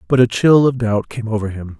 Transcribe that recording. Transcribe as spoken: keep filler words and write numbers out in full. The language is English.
but a chill of doubt came over him.